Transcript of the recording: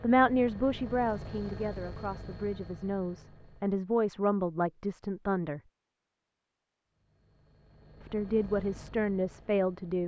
The mountaineer's bushy brows came together across the bridge of his nose, and his voice rumbled like distant thunder. Did what his sternness failed to do.